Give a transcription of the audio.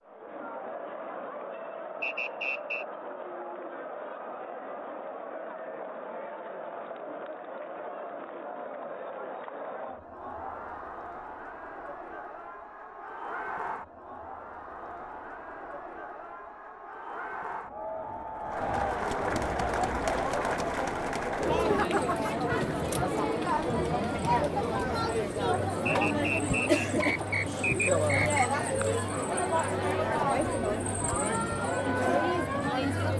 (no speech)